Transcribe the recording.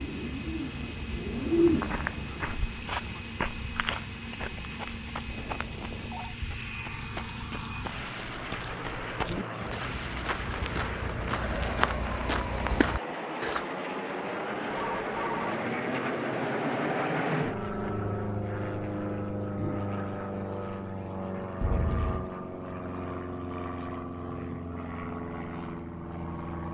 (no speech)